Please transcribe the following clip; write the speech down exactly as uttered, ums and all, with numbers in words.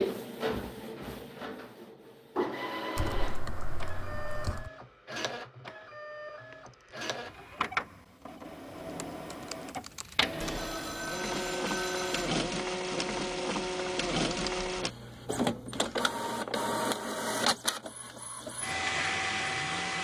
(no speech)